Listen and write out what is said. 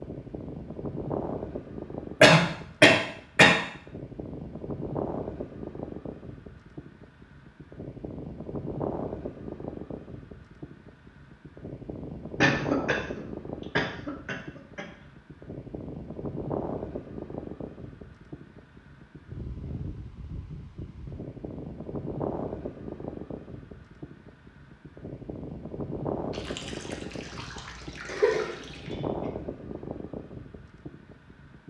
(no speech)